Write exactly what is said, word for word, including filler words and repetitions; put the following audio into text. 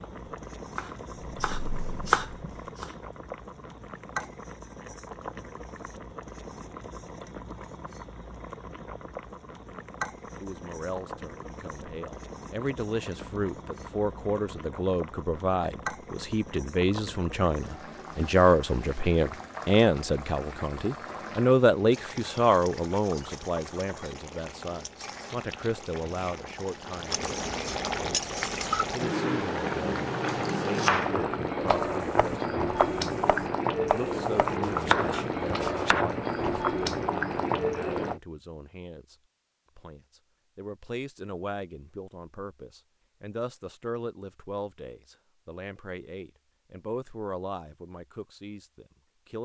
It was Morel's turn to become pale. Every delicious fruit that four quarters of the globe could provide was heaped in vases from China and jars from Japan. And, said Cavalcanti, I know that Lake Fusaro alone supplies lampreys of that size. Monte Cristo allowed a short time. It is It looked so familiar into his own hands. Plants. They were placed in a wagon built on purpose, and thus the sterlet lived twelve days. The lamprey eight, and both were alive when my cook seized them.